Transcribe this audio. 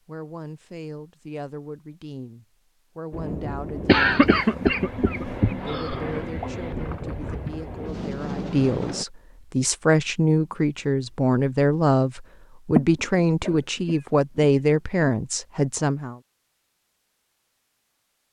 Where one failed, the other would redeem. Where one doubted, the other would they would bear their children to be the vehicle of their ideals. These fresh new creatures born of their love would be trained to achieve what they, their parents, had somehow